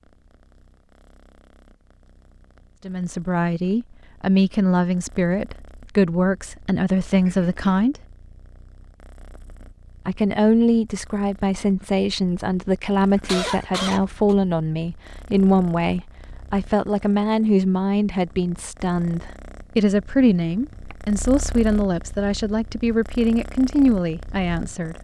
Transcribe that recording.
And sobriety, a meek and loving spirit, good works, and other things of the kind? I can only describe my sensations under the calamities that had now fallen on me. In one way, I felt like a man whose mind had been stunned. It is a pretty name, and so sweet on the lips that I should like to be repeating it continually, I answered.